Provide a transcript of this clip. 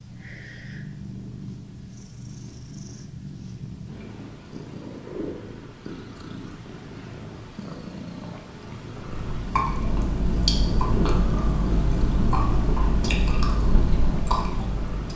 (no speech)